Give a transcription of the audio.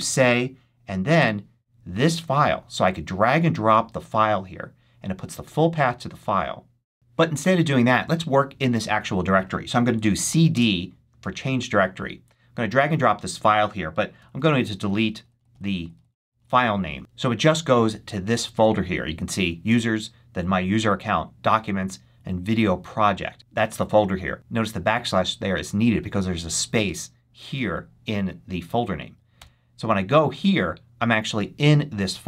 say, and then this file. So I could drag and drop the file here and it puts the full path to the file. But instead of doing that, let's work in this actual directory. So I'm going to do CD for change directory. I'm going to drag and drop this file here, but I'm going to delete the file name. So it just goes to this folder here. You can see users, then my user account, documents, and video project. That's the folder here. Notice the backslash there is needed because there's a space here in the folder name. So when I go here, I'm actually in this